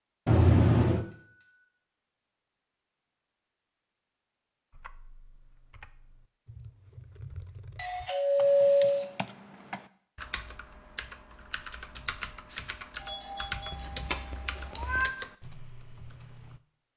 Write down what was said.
(no speech)